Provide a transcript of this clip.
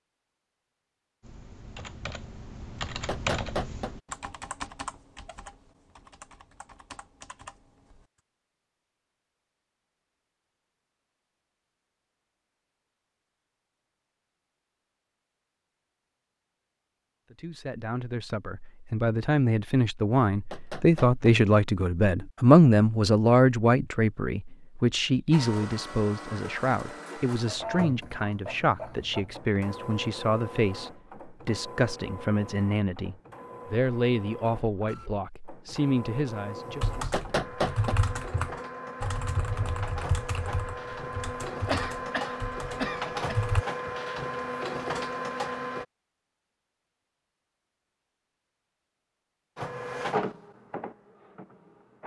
The two sat down to their supper, and by the time they had finished the wine, they thought they should like to go to bed. Among them was a large white drapery, which she easily disposed as a shroud. It was a strange kind of shock that she experienced when she saw the face, disgusting from its inanity. There lay the awful white block, seeming to his eyes just the same.